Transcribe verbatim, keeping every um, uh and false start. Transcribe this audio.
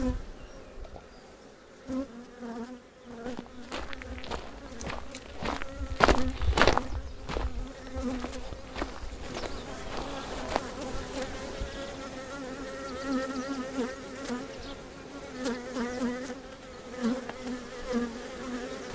(no speech)